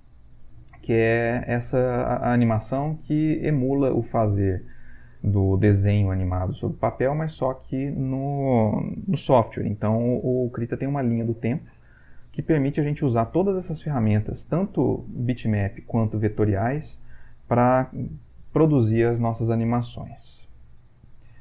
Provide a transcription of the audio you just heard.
que é a animação que emula o fazer do desenho animado sobre papel, mas só que no software. Então o Krita tem uma linha do tempo que permite a gente usar todas essas ferramentas, tanto bitmap quanto vetoriais, para produzir as nossas animações.